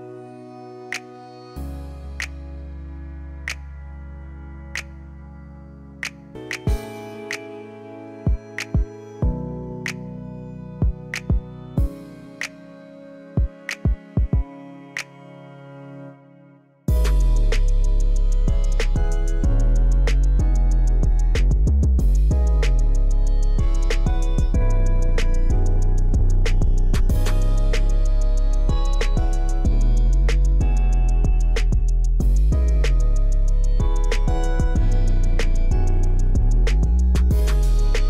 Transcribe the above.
(no speech)